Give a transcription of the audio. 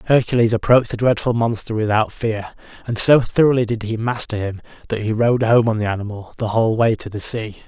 Hercules approached the dreadful monster without fear, and so thoroughly did he master him that he rowed home on the animal the whole way to the sea.